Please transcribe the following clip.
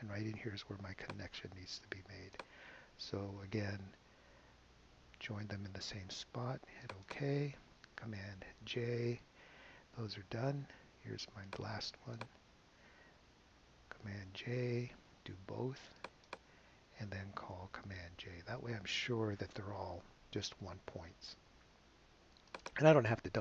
And right in here is where my connection needs to be made. So again, join them in the same spot, hit OK, Command J, those are done. Here's my last one, Command J, do both, and then call Command J. That way I'm sure that they're all just 1 points. And I don't have to